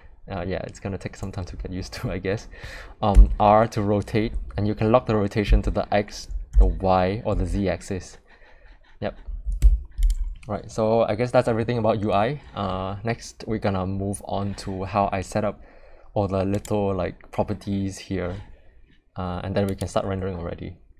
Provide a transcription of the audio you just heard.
Yeah, it's gonna take some time to get used to, I guess. R to rotate, and you can lock the rotation to the X, the Y, or the Z axis. Yep. Right, so I guess that's everything about UI. Next, we're gonna move on to how I set up all the little like properties here, and then we can start rendering already.